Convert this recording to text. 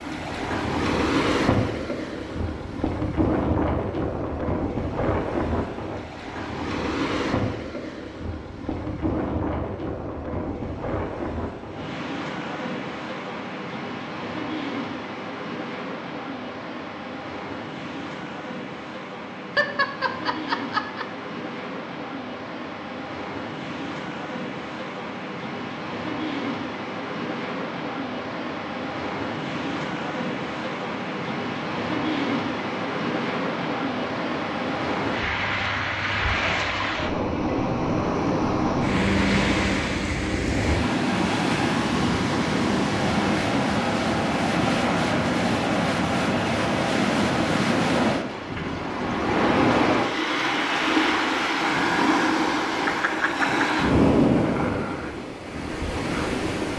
(no speech)